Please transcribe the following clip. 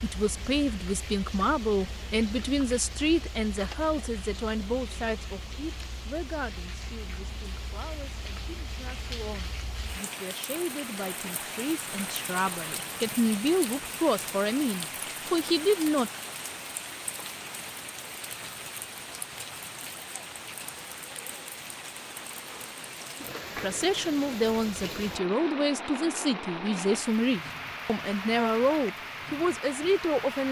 It was paved with pink marble, and between the street and the houses that were on both sides of it were gardens filled with pink flowers and pink grass lawns, which were shaded by pink trees and shrubbery. Captain Bill looked cross for a minute, for he did not The procession moved along the pretty roadways to the city, which they soon reached. And narrow road, he was as little of an